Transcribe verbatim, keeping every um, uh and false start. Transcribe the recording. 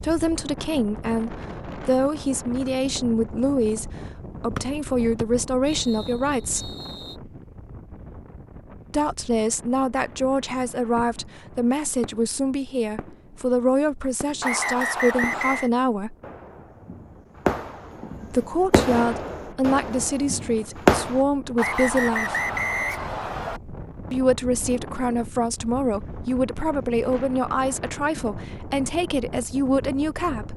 Show them to the king, and, through his mediation with Louis, obtain for you the restoration of your rights. Doubtless, now that George has arrived, the message will soon be here, for the royal procession starts within half an hour. The courtyard, unlike the city streets, swarmed with busy life. If you were to receive the crown of France tomorrow, you would probably open your eyes a trifle and take it as you would a new cap.